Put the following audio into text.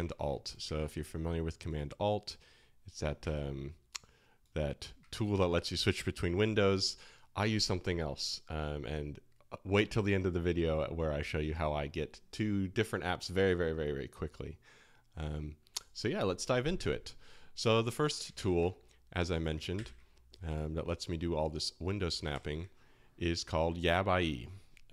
Alt. So if you're familiar with Command Alt, it's that tool that lets you switch between windows. I use something else, and wait till the end of the video where I show you how I get to different apps very quickly. So yeah, let's dive into it. So the first tool, as I mentioned, that lets me do all this window snapping is called YabIE.